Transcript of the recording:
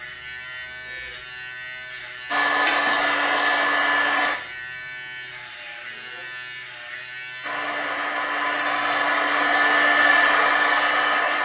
(no speech)